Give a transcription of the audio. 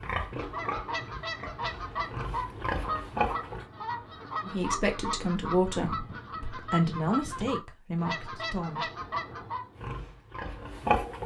He expected to come to water. And no mistake, remarked Tom.